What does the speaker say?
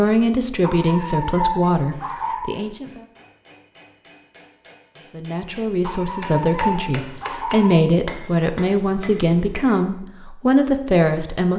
Storing and distributing surplus water, the natural resources of their country, and made it, what it may once again become, one of the fairest and most